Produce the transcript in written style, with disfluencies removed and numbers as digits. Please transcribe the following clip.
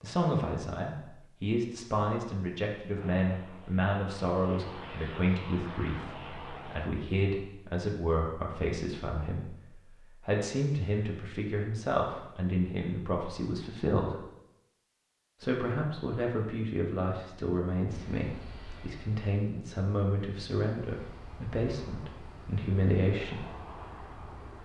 The song of Isaiah. He is despised and rejected of men, a man of sorrows and acquainted with grief. And we hid, as it were, our faces from him. Had seemed to him to prefigure himself, and in him the prophecy was fulfilled. So perhaps whatever beauty of life still remains to me is contained in some moment of surrender, abasement, and humiliation.